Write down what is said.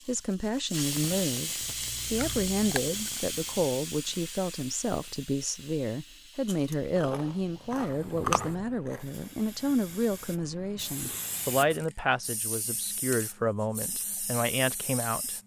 His compassion was moved. He apprehended that the cold, which he felt himself to be severe, had made her ill, and he inquired what was the matter with her in a tone of real commiseration. The light in the passage was obscured for a moment, and my aunt came out.